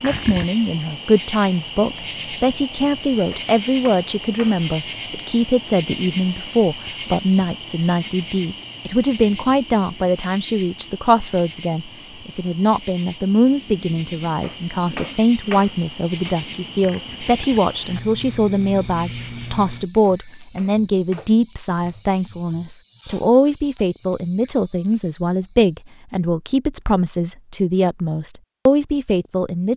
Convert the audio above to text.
Next morning, in her Good Times book, Betty carefully wrote every word she could remember that Keith had said the evening before about knights and knightly deeds. It would have been quite dark by the time she reached the crossroads again, if it had not been that the moon was beginning to rise and cast a faint whiteness over the dusky fields. Betty watched until she saw the mailbag tossed aboard, and then gave a deep sigh of thankfulness. It will always be faithful in little things as well as big, and will keep its promises to the utmost. Always be faithful in little